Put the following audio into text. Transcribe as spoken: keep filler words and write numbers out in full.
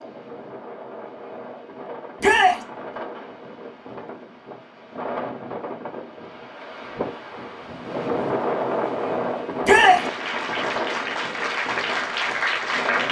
(no speech)